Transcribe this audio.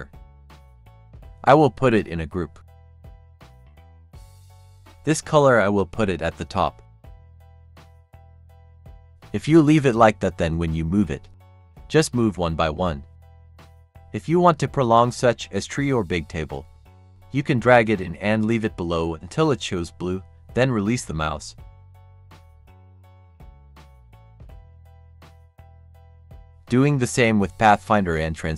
I will put it in a group. This color I will put it at the top. If you leave it like that, then when you move it, just move one by one. If you want to prolong such as tree or big table, you can drag it in and leave it below until it shows blue, then release the mouse. Doing the same with Pathfinder and Transition.